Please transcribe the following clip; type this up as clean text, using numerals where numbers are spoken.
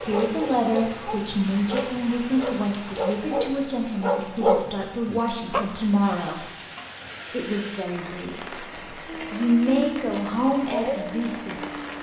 Here is a letter which Major Anderson wants delivered to a gentleman who will start for Washington tomorrow. It was very brief. You may go home at recess.